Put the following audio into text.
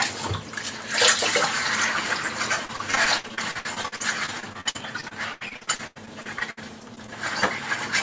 (no speech)